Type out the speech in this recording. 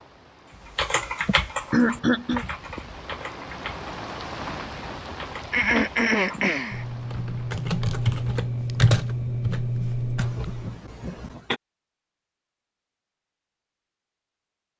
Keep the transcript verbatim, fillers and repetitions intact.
(no speech)